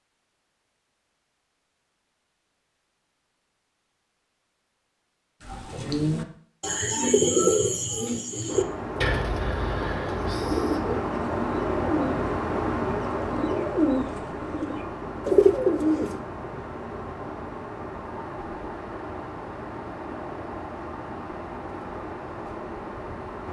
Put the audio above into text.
(no speech)